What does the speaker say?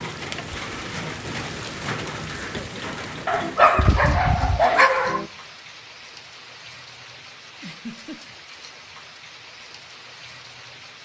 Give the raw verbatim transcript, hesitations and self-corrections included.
(no speech)